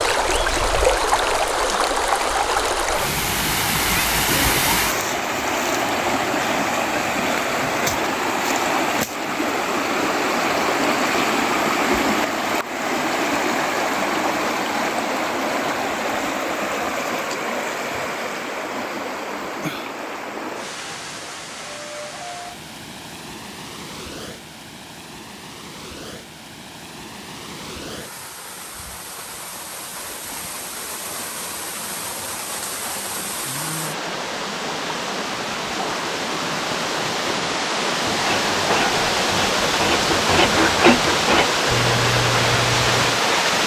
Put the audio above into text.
(no speech)